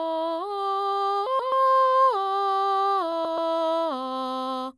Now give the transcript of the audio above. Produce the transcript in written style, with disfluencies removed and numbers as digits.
(no speech)